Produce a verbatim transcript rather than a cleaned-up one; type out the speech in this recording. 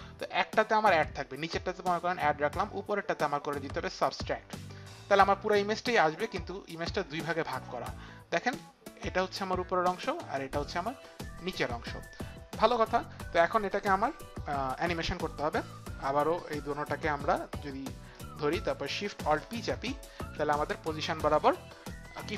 তো একটাতে আমার অ্যাড থাকবে, নিচেরটাতে মনে করেন অ্যাড রাখলাম, উপরেরটাতে আমার করে দিতে হবে সাবস্ট্রাক্ট। তাহলে আমার পুরো ইমেজটাই আসবে, কিন্তু ইমেজটা দুই ভাগে ভাগ করা। দেখেন এটা হচ্ছে আমার উপরের অংশ আর এটা হচ্ছে আমার নিচের অংশ। ভালো কথা। তো এখন এটাকে আমার অ্যানিমেশন করতে হবে। আবারও এই দুটোটাকে আমরা যদি ধরি, তারপর শিফট অল্ট পি চাপি, তাহলে আমাদের পজিশন বরাবর কি